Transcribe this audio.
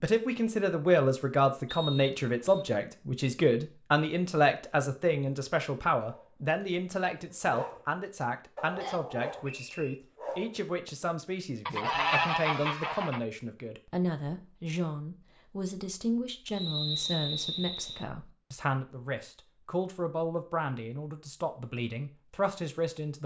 But if we consider the will as regards the common nature of its object, which is good, and the intellect as a thing and a special power, then the intellect itself, and its act, and its object, which is truth, each of which is some species of good, are contained under the common notion of good. Another, Jean, was a distinguished general in the service of Mexico. His hand at the wrist, called for a bowl of brandy in order to stop the bleeding, thrust his wrist into the